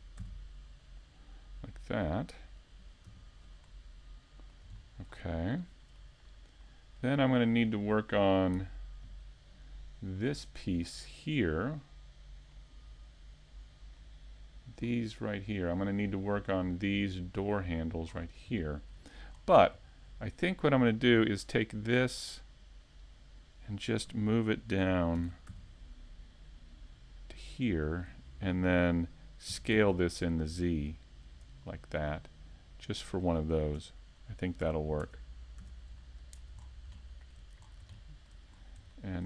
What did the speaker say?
like that. Okay. Then I'm going to need to work on this piece here. These right here. I'm going to need to work on these door handles right here. But I think what I'm going to do is take this and just move it down to here and then scale this in the Z like that, just for one of those. I think that'll work.